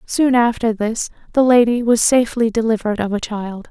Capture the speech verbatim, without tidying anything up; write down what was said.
Soon after this, the lady was safely delivered of a child.